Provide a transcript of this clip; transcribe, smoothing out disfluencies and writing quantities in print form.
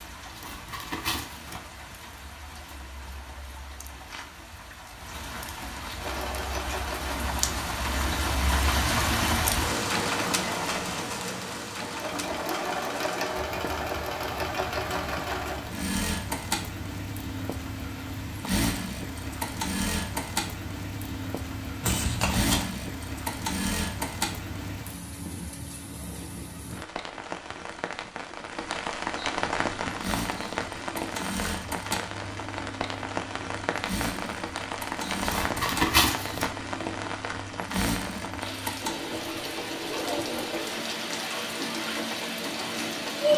(no speech)